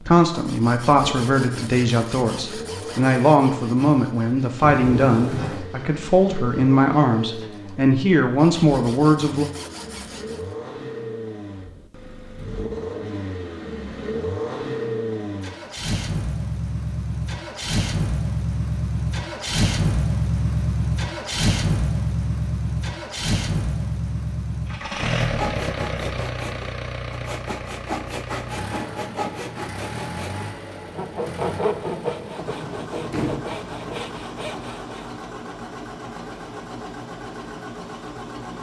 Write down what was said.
Constantly, my thoughts reverted to Dejah Thoris, and I longed for the moment when, the fighting done, I could fold her in my arms and hear once more the words of love.